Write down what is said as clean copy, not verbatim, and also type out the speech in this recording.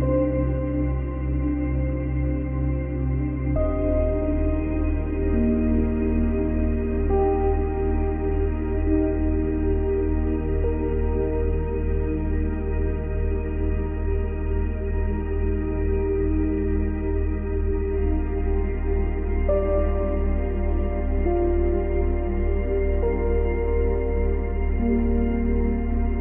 (no speech)